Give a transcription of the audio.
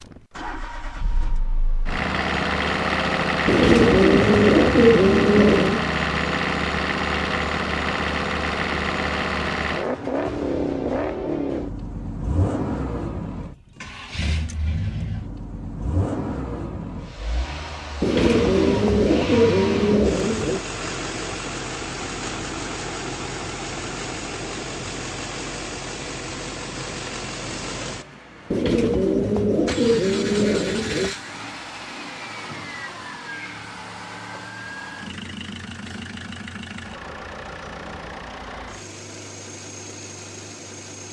(no speech)